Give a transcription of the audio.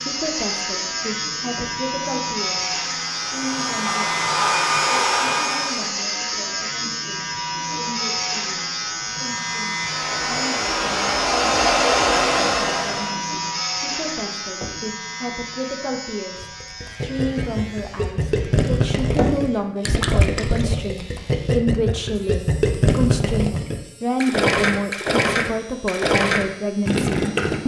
super tested to hypercritical periods. Hypercritical tears streaming from her eyes that she could no longer support the constraint in which she lived. The constraint rendered the more insupportable by her pregnancy.